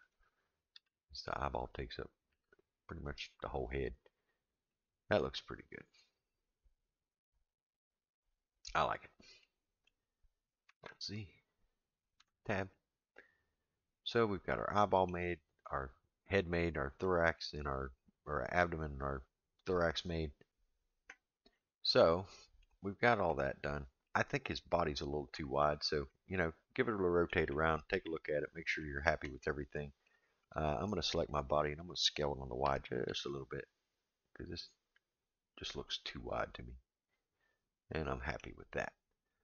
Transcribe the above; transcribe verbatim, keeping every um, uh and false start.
So the eyeball takes up pretty much the whole head. That looks pretty good. I like it. Let's see. Tab. So we've got our eyeball made, our head made, our thorax and our, our abdomen and our thorax made. So we've got all that done. I think his body's a little too wide, so you know, give it a little rotate around, take a look at it, make sure you're happy with everything. Uh, I'm going to select my body and I'm going to scale it on the wide just a little bit because this just looks too wide to me, and I'm happy with that.